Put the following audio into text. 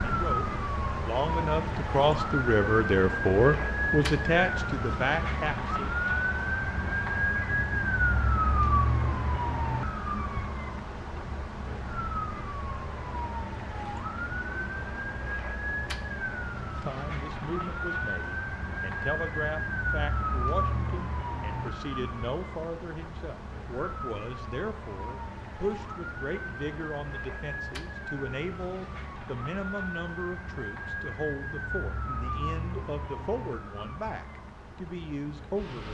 rope, long enough to cross the river, therefore, was attached to the back axle. This movement was made and telegraphed back to Washington and proceeded no farther himself. Work was, therefore, pushed with great vigor on the defenses to enable the minimum number of troops to hold the fort, and the end of the forward one back to be used over